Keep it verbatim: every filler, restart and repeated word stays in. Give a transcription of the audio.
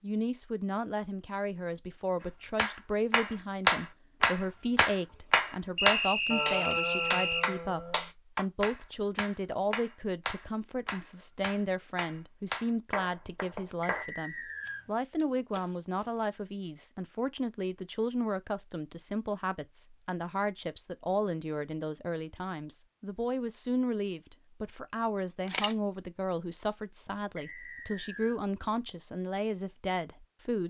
Eunice would not let him carry her as before, but trudged bravely behind him, though her feet ached, and her breath often failed as she tried to keep up. And both children did all they could to comfort and sustain their friend, who seemed glad to give his life for them. Life in a wigwam was not a life of ease, and fortunately the children were accustomed to simple habits and the hardships that all endured in those early times. The boy was soon relieved, but for hours they hung over the girl, who suffered sadly, till she grew unconscious and lay as if dead. Food,